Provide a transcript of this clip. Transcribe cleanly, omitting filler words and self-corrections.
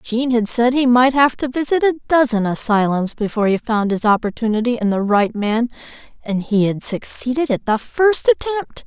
Gene had said he might have to visit a dozen asylums before he found his opportunity and the right man, and he had succeeded at the first attempt.